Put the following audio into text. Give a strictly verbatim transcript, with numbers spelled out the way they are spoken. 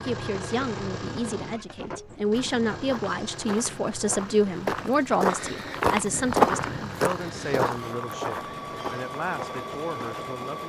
He appears young and will be easy to educate, and we shall not be obliged to use force to subdue him, nor draw his teeth, as is sometimes done. Filled and sailed in the little ship, and at last it bore her to a lovely